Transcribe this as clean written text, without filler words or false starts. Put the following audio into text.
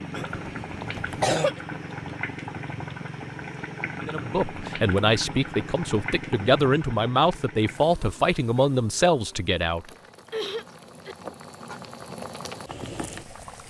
And when I speak, they come so thick together into my mouth that they fall to fighting among themselves to get out.